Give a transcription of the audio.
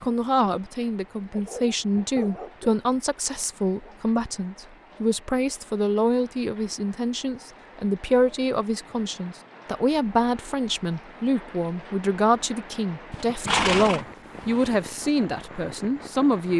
Conrad obtained the compensation due to an unsuccessful combatant. He was praised for the loyalty of his intentions and the purity of his conscience. That we are bad Frenchmen, lukewarm with regard to the king, deaf to the law. You would have seen that person, some of you.